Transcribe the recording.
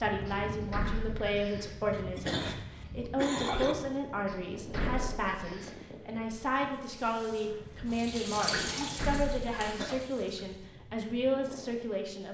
that it lies in watching the play of its organisms. It owns a pulse in its arteries, has spasms, and I side with the scholarly Commander Maury, who discovered that it has a circulation as real as the circulation of